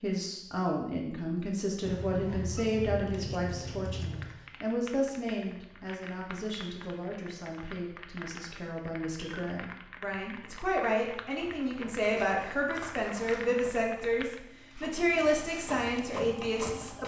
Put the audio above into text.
His own income consisted of what had been saved out of his wife's fortune, and was thus named as in opposition to the larger sum paid to Mrs. Carroll by Mr. Gray. Brian, it's quite right. Anything you can say about Herbert Spencer, vivisectors, materialistic science, or atheists